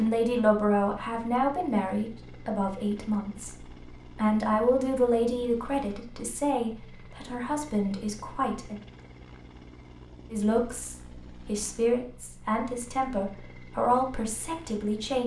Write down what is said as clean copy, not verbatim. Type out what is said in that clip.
Lady Loughborough have now been married above 8 months, and I will do the lady the credit to say that her husband is quite his looks, his spirits, and his temper are all perceptibly changed.